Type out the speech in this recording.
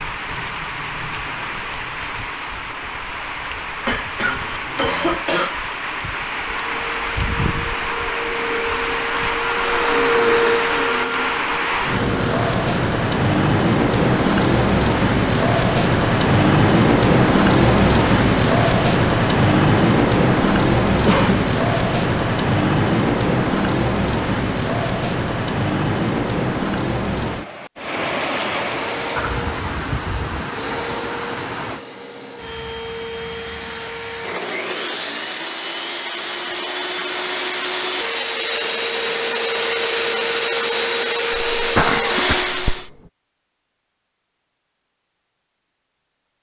(no speech)